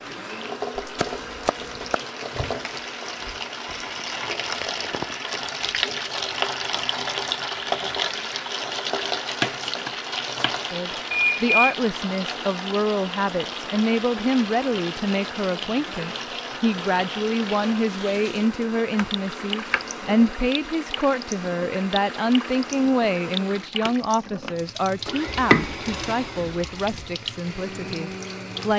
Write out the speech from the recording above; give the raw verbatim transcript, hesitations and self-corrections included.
The artlessness of rural habits enabled him readily to make her acquaintance. He gradually won his way into her intimacy, and paid his court to her in that unthinking way in which young officers are too apt to trifle with rustic simplicity.